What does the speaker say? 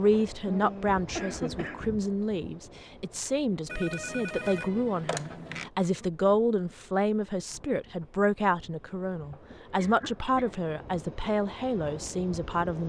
wreathed her nut-brown tresses with crimson leaves, it seemed, as Peter said, that they grew on her, as if the gold and flame of her spirit had broke out in a coronal, as much a part of her as the pale halo seems a part of the